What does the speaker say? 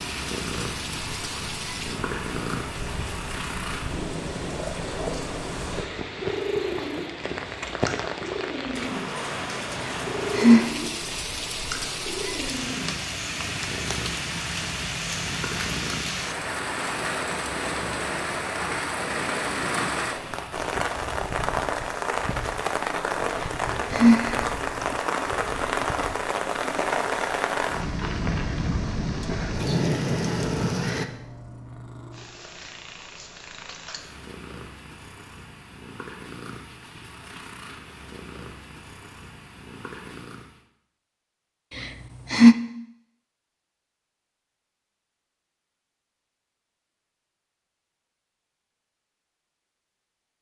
(no speech)